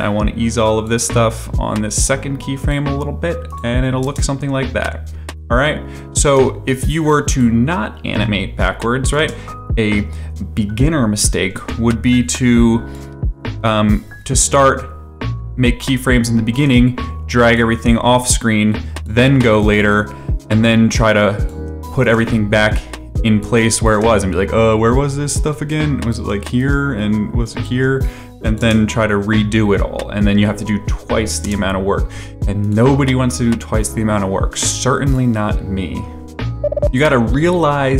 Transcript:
I want to ease all of this stuff on this second keyframe a little bit, and it'll look something like that. All right, so if you were to not animate backwards, right, a beginner mistake would be to start, make keyframes in the beginning, drag everything off screen, then go later, and then try to put everything back in place where it was and be like, where was this stuff again? Was it like here, and was it here? And then try to redo it all. And then you have to do twice the amount of work. And nobody wants to do twice the amount of work, certainly not me. You gotta realize